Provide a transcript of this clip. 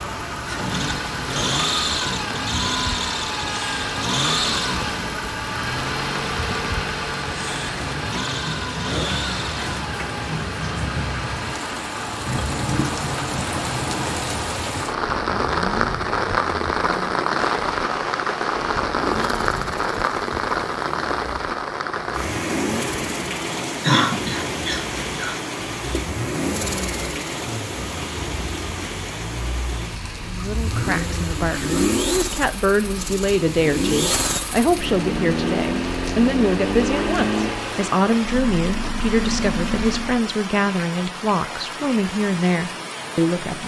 Bird was delayed a day or two. I hope she'll get here today, and then we'll get busy at once. As autumn drew near, Peter discovered that his friends were gathering in flocks, roaming here and there. They look at